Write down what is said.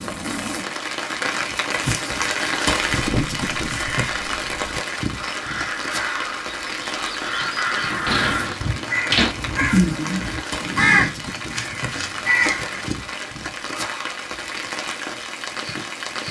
(no speech)